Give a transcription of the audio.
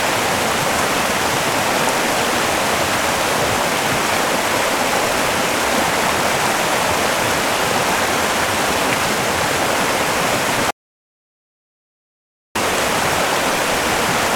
(no speech)